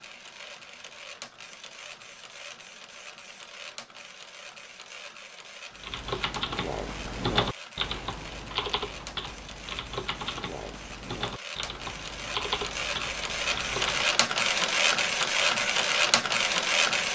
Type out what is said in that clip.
(no speech)